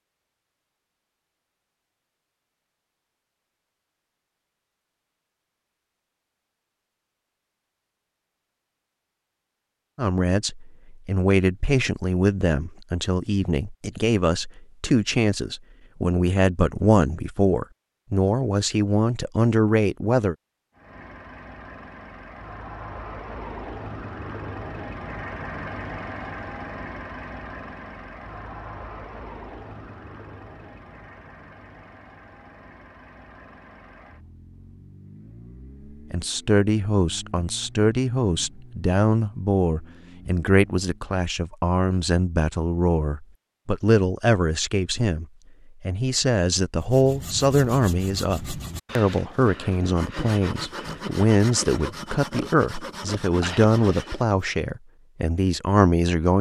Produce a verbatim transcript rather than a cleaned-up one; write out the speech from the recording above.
comrades and waited patiently with them until evening. It gave us two chances when we had but one before, nor was he one to underrate weather. And sturdy host on sturdy host down bore, and great was the clash of arms and battle roar. But little ever escapes him, and he says that the whole Southern army is up. Terrible hurricanes on the plains, winds that would cut the earth as if it was done with a plowshare, and these armies are going